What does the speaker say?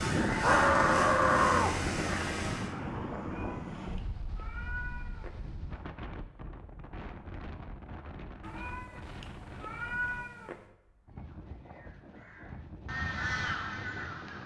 (no speech)